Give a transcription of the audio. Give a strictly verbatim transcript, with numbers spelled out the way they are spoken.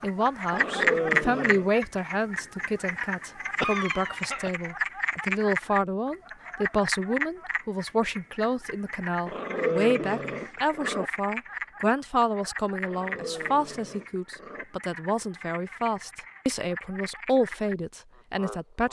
In one house, the family waved their hands to Kit and Kat from the breakfast table, and a little farther on, they passed a woman who was washing clothes in the canal. Way back, ever so far, Grandfather was coming along as fast as he could, but that wasn't very fast. His apron was all faded, and it had patches